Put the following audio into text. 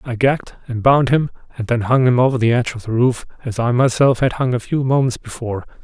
I gagged and bound him, and then hung him over the edge of the roof, as I myself had hung a few moments before,